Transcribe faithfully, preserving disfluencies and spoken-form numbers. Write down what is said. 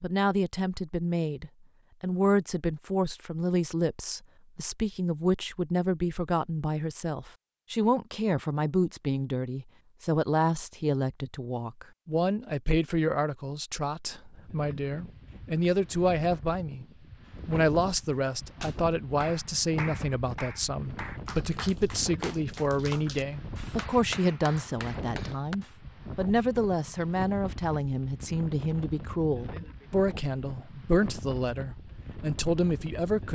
But now the attempt had been made, and words had been forced from Lily's lips, the speaking of which would never be forgotten by herself. "She won't care for my boots being dirty." So at last he elected to walk. "One I paid for your articles, Trot, my dear, and the other two I have by me. When I lost the rest, I thought it wise to say nothing about that sum, but to keep it secretly for a rainy day." Of course she had done so at that time, but nevertheless her manner of telling him had seemed to him to be cruel. "For a candle, burnt the letter, and told him if he ever could